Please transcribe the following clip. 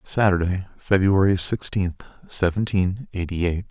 Saturday, February 16th, 1788.